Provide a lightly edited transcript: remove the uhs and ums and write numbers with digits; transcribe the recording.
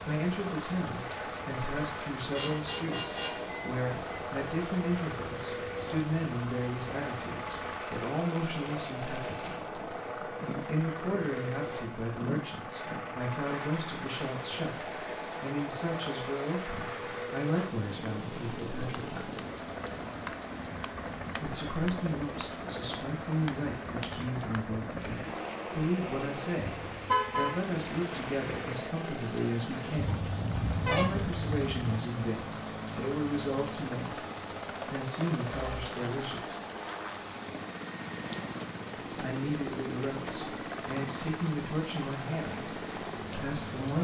I entered the town and passed through several streets where, at different intervals, stood men in various attitudes, but all motionless and petrified. In the quarter inhabited by the merchants, I found most of the shops shut, and in such as were open, I likewise found the people petrified. What surprised me most was a sparkling light which came from above the bed. Believe what I say, and let us live together as comfortably as we can. All my persuasion was in vain. They were resolved to marry, and soon accomplished their wishes. I immediately arose, and taking the torch in my hand, passed from one